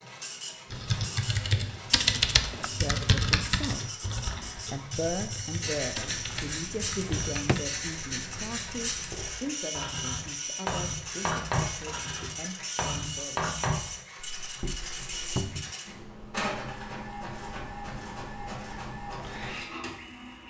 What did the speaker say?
Shared with his son, and Bert and Bert immediately began their evening party, interrupting each other with the effort to entertain their guests.